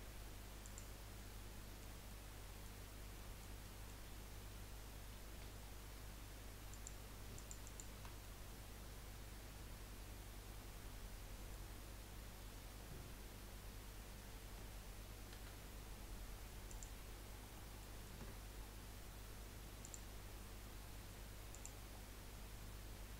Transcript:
(no speech)